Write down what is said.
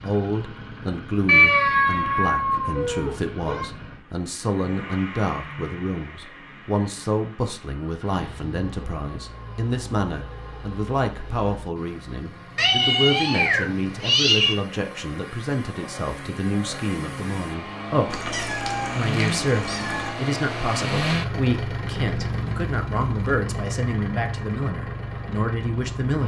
Old and gloomy and black in truth it was, and sullen and dark were the rooms, once so bustling with life and enterprise. In this manner, and with like powerful reasoning, did the worthy matron meet every little objection that presented itself to the new scheme of the morning. Oh, my dear sir, it is not possible. We could not wrong the birds by sending them back to the milliner, nor did he wish the milliner